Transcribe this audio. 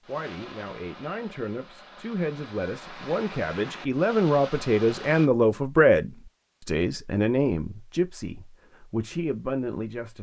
Whitey now ate 9 turnips, 2 heads of lettuce, 1 cabbage, 11 raw potatoes, and the loaf of bread. Stays and a name, Gypsy, which he abundantly justified.